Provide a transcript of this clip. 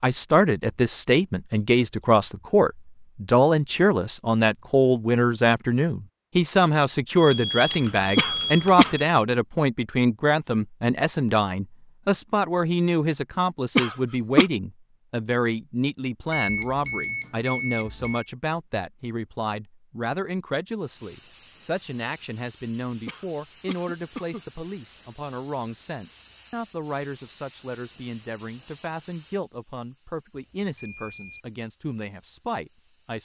I started at this statement and gazed across the court, dull and cheerless on that cold winter's afternoon. He somehow secured the dressing bag and dropped it out at a point between Grantham and Essendine, a spot where he knew his accomplices would be waiting. A very neatly planned robbery. I don't know so much about that, he replied, rather incredulously. Such an action has been known before in order to place the police upon a wrong scent. Not the writers of such letters be endeavoring to fasten guilt upon perfectly innocent persons against whom they have spite.